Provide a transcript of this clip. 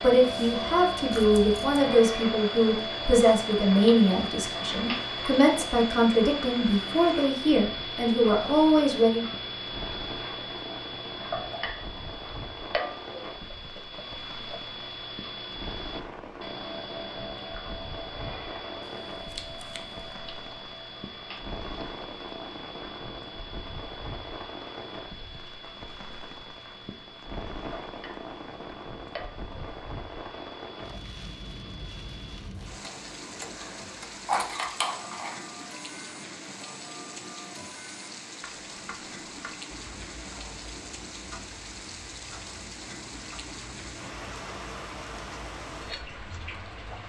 But if you have to do with one of those people who possess with a mania of discussion, commence by contradicting before they hear, and who are always ready.